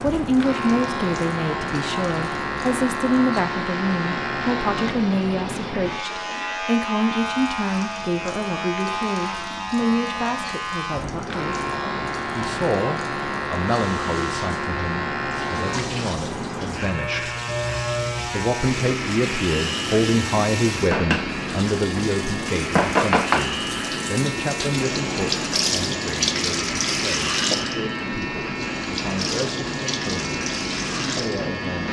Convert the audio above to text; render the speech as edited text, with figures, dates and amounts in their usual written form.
What an English nosegay they made, to be sure, as they stood in the back of the room, while Pocket and Lilias approached, and calling each in turn, gave her a lovely bouquet from a huge basket filled by buckles. He saw a melancholy sight to him, as everything on it had vanished. The wapentake reappeared, holding high his weapon under the reopened gate of the cemetery. Then the chaplain with his book and the ring over his face, towards the people, to find Ursus and Tony,